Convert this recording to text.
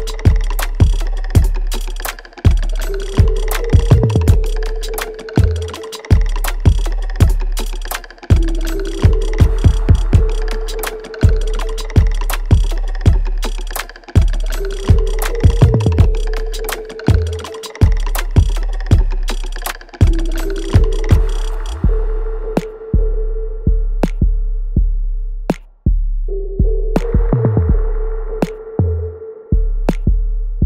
(no speech)